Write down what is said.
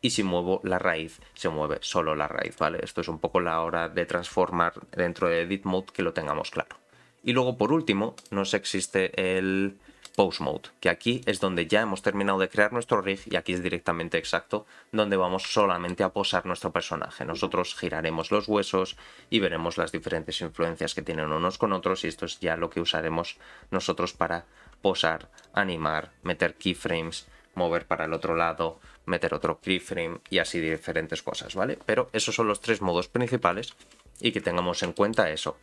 y si muevo la raíz se mueve solo la raíz, ¿vale? Esto es un poco la hora de transformar dentro de Edit Mode, que lo tengamos claro. Y luego por último nos existe el Pose Mode, que aquí es donde ya hemos terminado de crear nuestro rig y aquí es directamente exacto donde vamos solamente a posar nuestro personaje. Nosotros giraremos los huesos y veremos las diferentes influencias que tienen unos con otros y esto es ya lo que usaremos nosotros para posar, animar, meter keyframes, mover para el otro lado, meter otro keyframe y así diferentes cosas, ¿vale? Pero esos son los tres modos principales y que tengamos en cuenta eso,